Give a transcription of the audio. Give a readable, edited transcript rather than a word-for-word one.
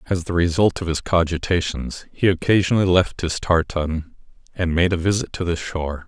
As the result of his cogitations, he occasionally left his tartan and made a visit to the shore.